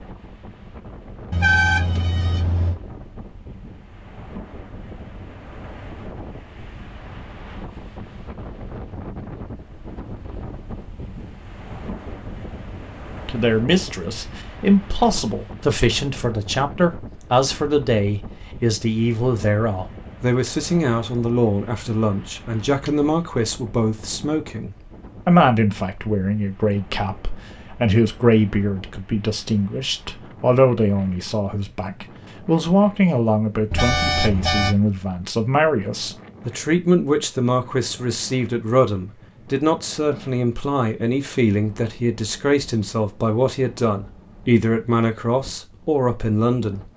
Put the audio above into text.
To their mistress, impossible. Sufficient for the chapter, as for the day, is the evil thereof. They were sitting out on the lawn after lunch, and Jack and the Marquis were both smoking. A man, in fact, wearing a grey cap, and whose grey beard could be distinguished, although they only saw his back, was walking along about 20 paces in advance of Marius. The treatment which the Marquis received at Rudham did not certainly imply any feeling that he had disgraced himself by what he had done, either at Manor Cross or up in London.